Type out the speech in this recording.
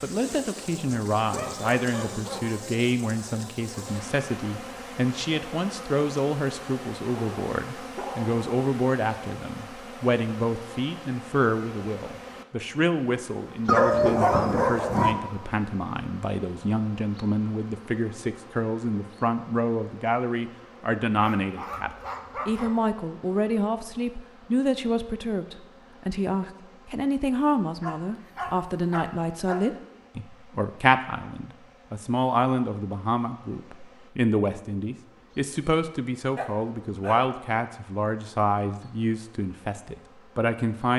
But let that occasion arise, either in the pursuit of gain or in some case of necessity, and she at once throws all her scruples overboard, and goes overboard after them, wetting both feet and fur with a will. The shrill whistle indulged in on the first night of the pantomime by those young gentlemen with the figure 6 curls in the front row of the gallery are denominated cat. Even Michael, already half asleep, knew that she was perturbed, and he asked, "Can anything harm us, mother, after the night lights are lit?" Or Cat Island, a small island of the Bahama group, in the West Indies, is supposed to be so called because wild cats of large size used to infest it. But I can find